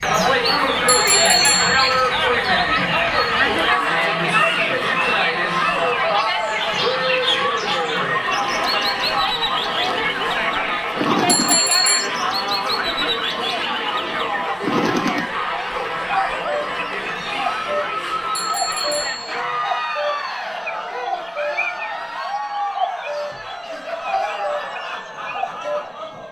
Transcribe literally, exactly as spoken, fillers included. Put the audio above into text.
(no speech)